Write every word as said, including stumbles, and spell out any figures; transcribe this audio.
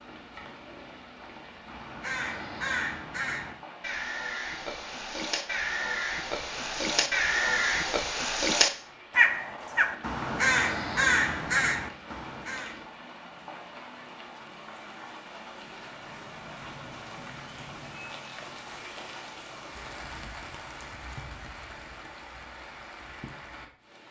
(no speech)